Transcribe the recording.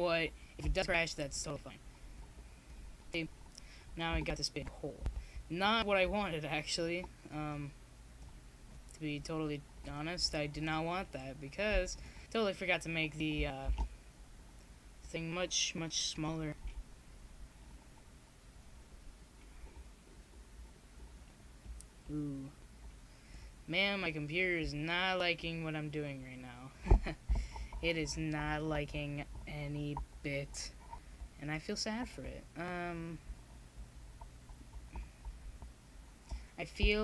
But if it does crash, that's totally fine. Okay, now I got this big hole. Not what I wanted, actually. To be totally honest, I did not want that, because I totally forgot to make the thing much smaller. Ooh. Man, my computer is not liking what I'm doing right now. It is not liking any bit, and I feel sad for it. I feel